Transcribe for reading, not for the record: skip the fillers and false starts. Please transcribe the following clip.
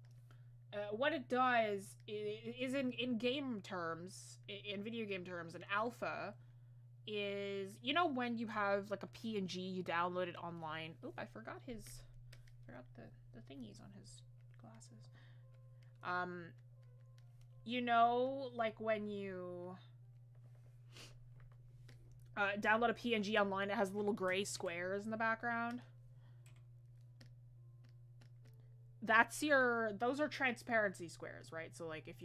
What it does is in game terms, in video game terms, an alpha is, you know, when you have like a PNG, you download it online. Oh, I forgot the thingies on his glasses. You know, like when you download a PNG online, it has little gray squares in the background. Those are transparency squares, right? So like if